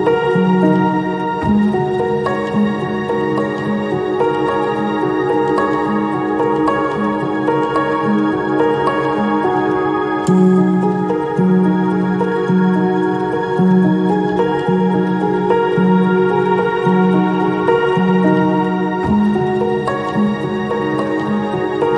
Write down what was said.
(no speech)